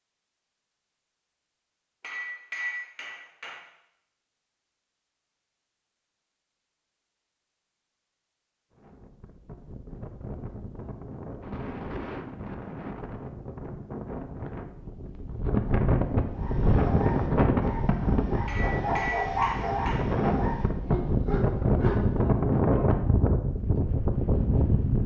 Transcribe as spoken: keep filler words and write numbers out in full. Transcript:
(no speech)